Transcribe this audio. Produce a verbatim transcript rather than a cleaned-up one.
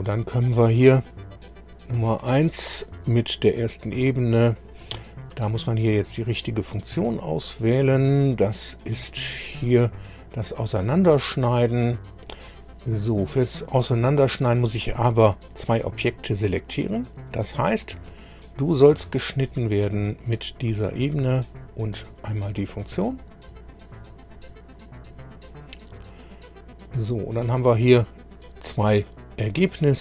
Dann können wir hier Nummer eins mit der ersten Ebene, da muss man hier jetzt die richtige Funktion auswählen. Das ist hier das Auseinanderschneiden. So, fürs Auseinanderschneiden muss ich aber zwei Objekte selektieren. Das heißt, du sollst geschnitten werden mit dieser Ebene und einmal die Funktion. So, und dann haben wir hier zwei Ergebnisse.